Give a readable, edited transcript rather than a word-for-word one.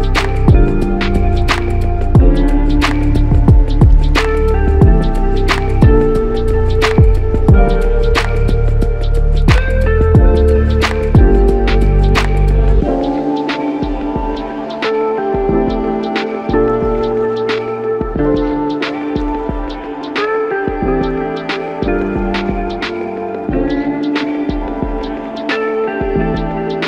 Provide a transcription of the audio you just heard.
(no speech)